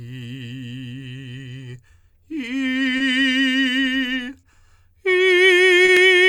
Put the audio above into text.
(no speech)